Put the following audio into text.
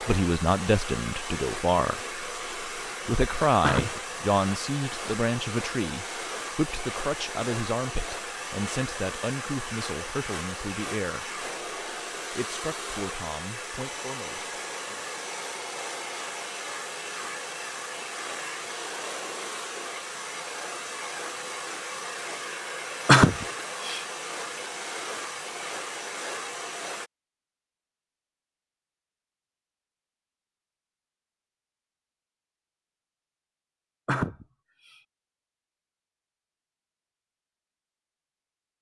but he was not destined to go far. With a cry, John seized the branch of a tree, whipped the crutch out of his armpit, and sent that uncouth missile hurtling through the air. It struck poor Tom point foremost.